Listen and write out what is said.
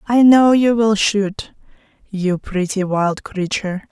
I know you will shoot, you pretty wild creature.